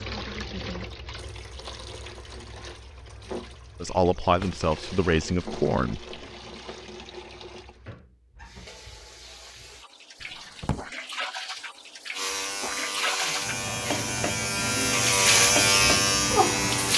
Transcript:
Those all apply themselves to the raising of corn.